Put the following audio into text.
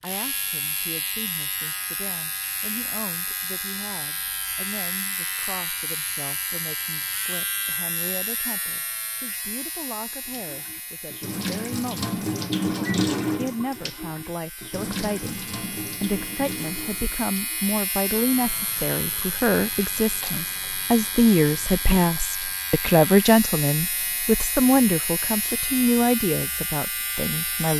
I asked him if he had seen her since the dance, and he owned that he had, and then was cross with himself for making the slip. Henrietta Temple, his beautiful lock of hair, was at this very moment. He had never found life so exciting, and excitement had become more vitally necessary to her existence as the years had passed. The clever gentleman, with some wonderful comforting new ideas about things, my